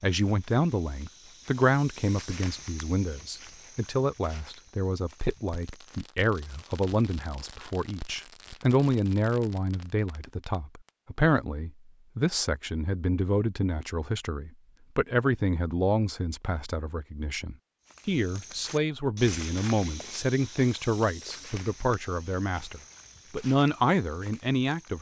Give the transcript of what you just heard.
As you went down the length, the ground came up against these windows, until at last there was a pit-like area of a London house before each, and only a narrow line of daylight at the top. Apparently this section had been devoted to natural history, but everything had long since passed out of recognition. Here slaves were busy in a moment setting things to rights for the departure of their master, but none either in any act of